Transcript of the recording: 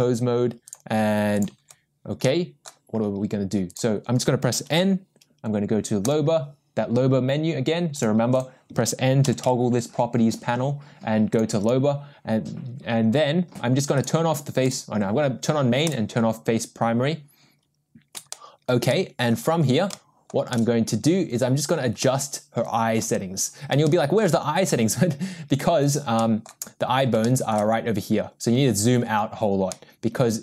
compose mode, and okay, what are we going to do? So I'm just going to press N. I'm going to go to Loba, that Loba menu again. So remember, press N to toggle this properties panel and go to Loba. And then I'm just going to turn off the face. Oh no, I'm going to turn on main and turn off face primary. Okay, and from here, what I'm going to do is I'm just going to adjust her eye settings. And you'll be like, where's the eye settings? Because the eye bones are right over here. So you need to zoom out a whole lot because